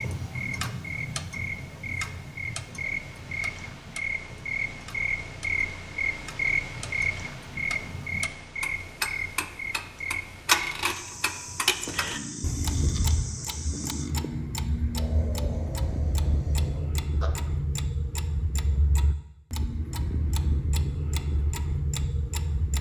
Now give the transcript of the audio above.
(no speech)